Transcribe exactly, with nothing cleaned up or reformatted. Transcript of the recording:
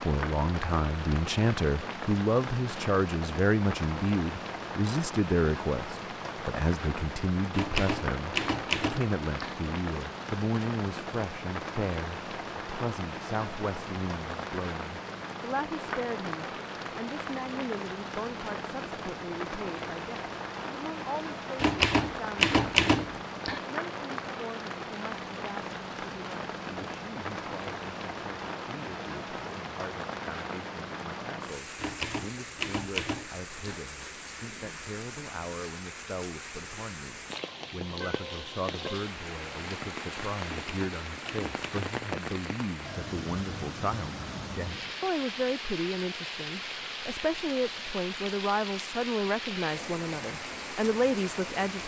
For a long time, the enchanter, who loved his charges very much indeed, resisted their request, but as they continued to press him, it came at length to yield. The morning was fresh and fair, a pleasant southwest wind was blowing. The latter spared him, and this magnanimity Bonaparte subsequently repaid by death. But among all his favours he found one. None came before him so much endowed with city life. It was she who caused this enchanted chamber to appear in the heart of the foundations of my castle. In this chamber I have hidden since that terrible hour when the spell was put upon me. When Malefico saw the bird boy, a look of surprise appeared on his face, for he had believed that the wonderful child must be dead. The story was very pretty and interesting, especially at the point where the rivals suddenly recognized one another, and the ladies looked agitated.